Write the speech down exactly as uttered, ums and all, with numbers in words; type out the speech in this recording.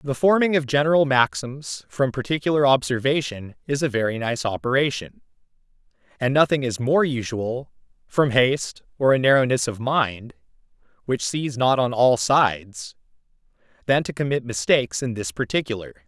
The forming of general maxims from particular observation is a very nice operation, and nothing is more usual from haste or a narrowness of mind, which sees not on all sides, than to commit mistakes in this particular.